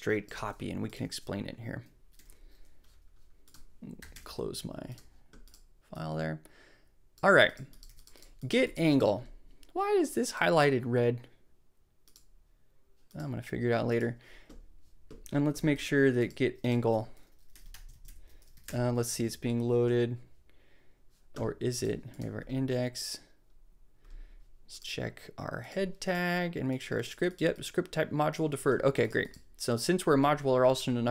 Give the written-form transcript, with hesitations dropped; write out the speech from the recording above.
straight copy, and we can explain it here. Close my file there. All right, get angle. Why is this highlighted red? I'm gonna figure it out later. And let's make sure that get angle, let's see, it's being loaded, or is it? We have our index. Let's check our head tag and make sure our script, yep, script type module deferred. Okay, great. So since we're a module, we're also